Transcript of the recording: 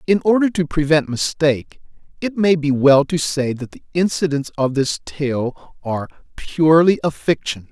In order to prevent mistake, it may be well to say that the incidents of this tale are purely a fiction.